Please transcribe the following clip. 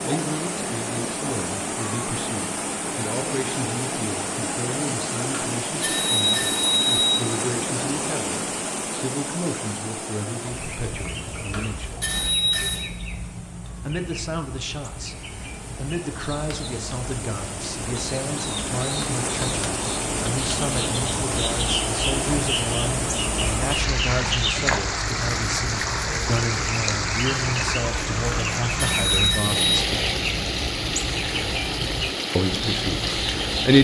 They moved to Avian, Florida, for new pursuit, and operations in the field concurring with simultaneous performance with deliberations in the cabinet. Civil commotions will forever be perpetuated in the nation. Amid the sound of the shots, amid the cries of the assaulted guards, the assailants of flying from the trenches, and who summoned municipal guards, the soldiers of the line, and National Guards from the suburbs could now be seen, gun in hand, rearing themselves to more than half the height of the Boston Street. Always pursued.